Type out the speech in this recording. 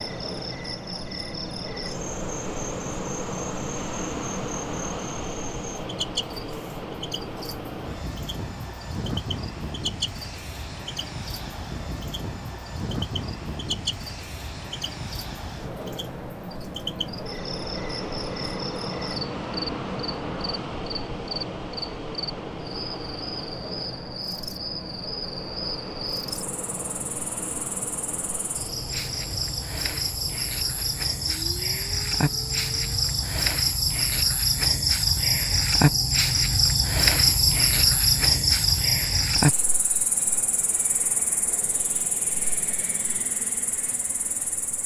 (no speech)